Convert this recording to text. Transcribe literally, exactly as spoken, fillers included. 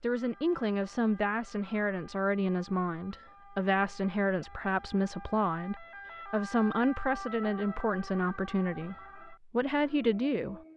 There was an inkling of some vast inheritance already in his mind, a vast inheritance perhaps misapplied, of some unprecedented importance and opportunity. What had he to do?